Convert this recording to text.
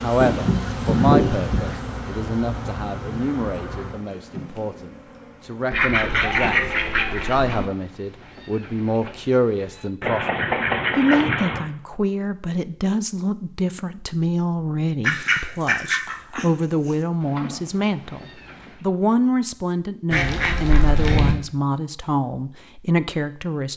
However, for my purpose, it is enough to have enumerated the most important. To reckon out the rest, which I have omitted, would be more curious than profitable. You may think I'm queer, but it does look different to me already. Plush over the Widow Morris's mantle. The one resplendent note in an otherwise modest home in a characteristic